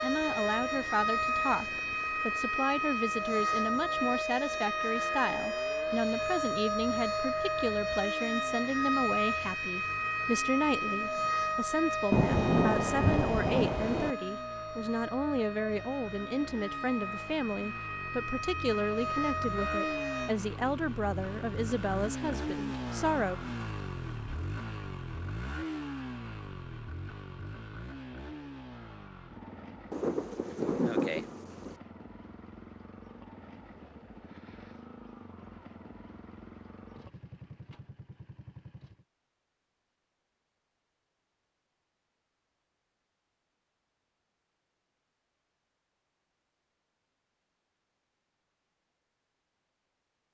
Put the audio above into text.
Emma allowed her father to talk, but supplied her visitors in a much more satisfactory style, and on the present evening had particular pleasure in sending them away happy. Mr. Knightley, a sensible man, about 7 or 8 and 30, was not only a very old and intimate friend of the family, but particularly connected with it, as the elder brother of Isabella's husband, Sorrow. Okay.